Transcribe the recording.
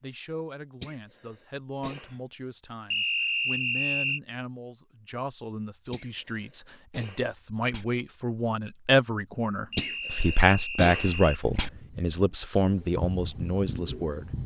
They show at a glance those headlong, tumultuous times when man and animals jostled in the filthy streets, and death might wait for one at every corner. He passed back his rifle, and his lips formed the almost noiseless word,